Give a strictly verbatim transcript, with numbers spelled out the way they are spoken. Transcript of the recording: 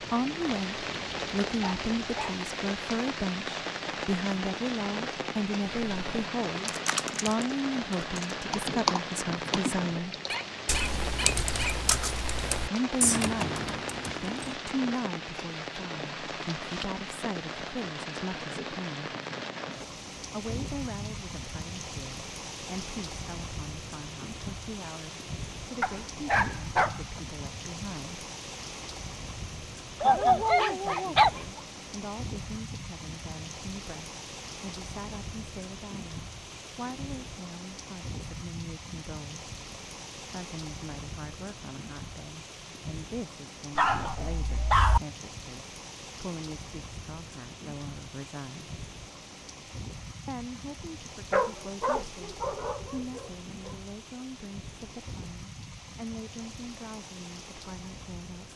On he went, looking up into the trees for a furry bench, behind every log and in every likely hole, longing and hoping to discover his heart's desire. One thing you know, don't get too loud before you fly, and keep out of sight of the critters as much as you can. Away they rattled with a parting cheer, and peace fell upon the farmhouse for two hours, to the great contentment of the people left behind. And all visions of heaven vanished in the breath, as he sat up and stared at Adam, wide awake now and conscious of no youth and gold. Hunting is mighty hard work on a hot day, and this is going to be labor, answered Chris, pulling his big straw hat low over his eyes. Then, hoping to forget his woes and sleep, he nestled under the low-growing branches of the pine, and lay drinking drowsily as the twilight rolled outside.